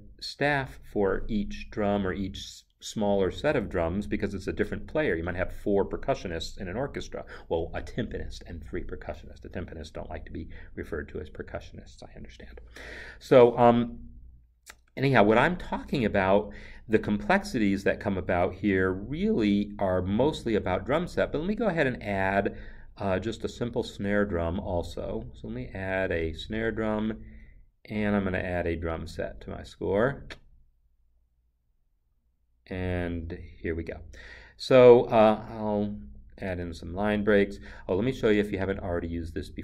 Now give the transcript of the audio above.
staff for each drum or each smaller set of drums because it's a different player. You might have 4 percussionists in an orchestra. Well, a timpanist and 3 percussionists. The timpanists don't like to be referred to as percussionists, I understand. So anyhow, what I'm talking about, the complexities that come about here really are mostly about drum set. But let me go ahead and add just a simple snare drum also. So let me add a snare drum, and I'm going to add a drum set to my score. And here we go. So I'll add in some line breaks. Oh, let me show you if you haven't already used this before.